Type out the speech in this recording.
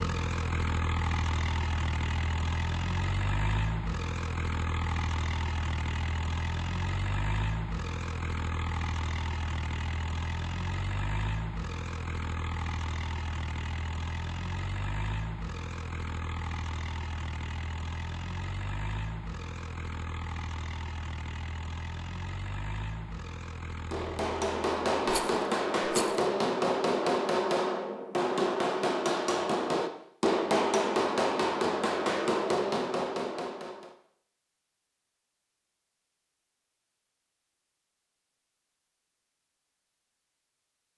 (no speech)